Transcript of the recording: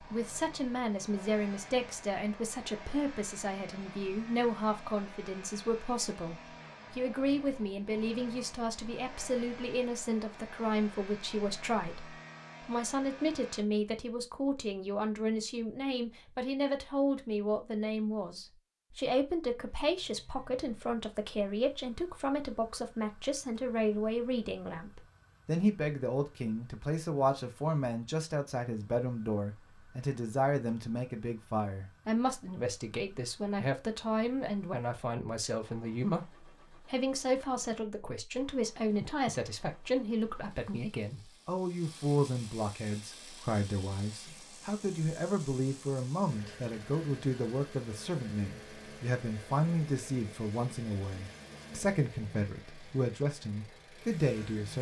With such a man as Miserrimus Dexter, and with such a purpose as I had in view, no half-confidences were possible. You agree with me in believing Eustace to be absolutely innocent of the crime for which he was tried. My son admitted to me that he was courting you under an assumed name, but he never told me what the name was." She opened a capacious pocket in front of the carriage and took from it a box of matches and a railway reading lamp. Then he begged the old king to place a watch of 4 men just outside his bedroom door, and to desire them to make a big fire. "I must investigate this when I have the time, and when I find myself in the humour." Having so far settled the question to his own entire satisfaction, he looked up at me again. "Oh, you fools and blockheads," cried their wives. "How could you ever believe for a moment that a goat would do the work of the servant maid? You have been finely deceived for once in a way." A second confederate, who addressed him, "Good day, dear sir.